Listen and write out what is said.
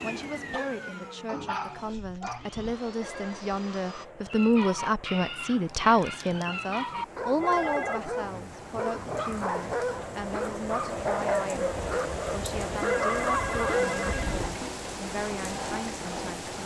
When she was buried in the church of the convent, at a little distance yonder, if the moon was up you might see the towers here, Nanza. All my lord's vassals followed the funeral, and there was not a dry eye in her, for she had done a deal of good in her before, and very unkind sometimes to